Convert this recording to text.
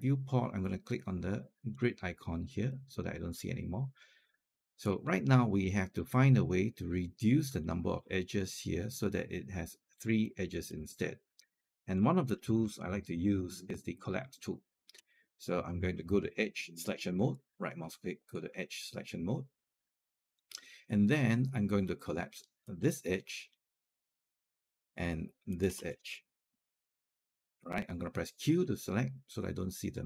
viewport, I'm going to click on the grid icon here so that I don't see anymore. So right now we have to find a way to reduce the number of edges here so that it has 3 edges instead. And one of the tools I like to use is the collapse tool. So I'm going to go to edge selection mode, right mouse click, go to edge selection mode. And then I'm going to collapse this edge and this edge. Right, I'm going to press Q to select so that I don't see them.